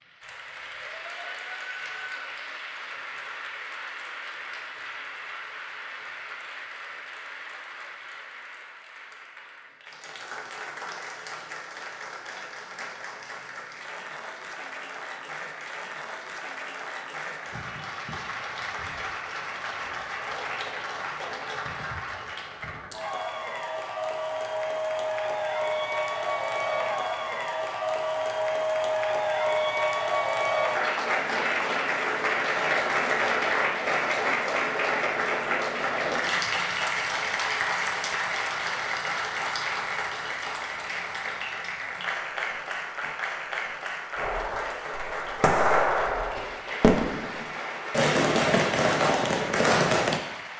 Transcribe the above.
(no speech)